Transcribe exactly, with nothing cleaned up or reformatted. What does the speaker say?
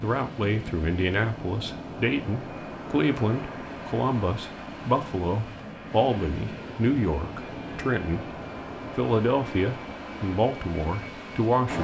The route lay through Indianapolis, Dayton, Cleveland, Columbus, Buffalo, Albany, New York, Trenton, Philadelphia, and Baltimore to Washington.